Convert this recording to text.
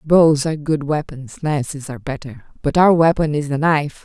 Bows are good weapons, lances are better, but our weapon is the knife.